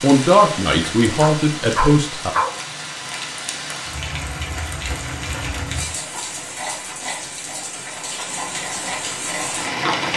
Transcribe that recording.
On dark nights we haunted a post house.